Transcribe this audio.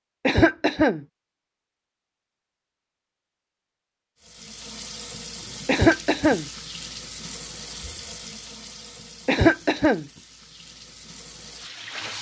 (no speech)